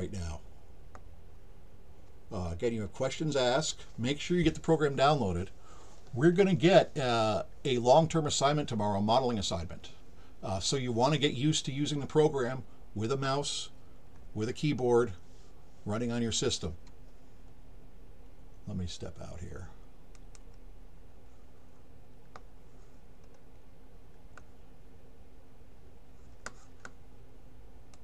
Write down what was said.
right now. Again, you have questions asked. Make sure you get the program downloaded. We're going to get a long-term assignment tomorrow, a modeling assignment. So you want to get used to using the program with a mouse, with a keyboard, running on your system. Let me step out here.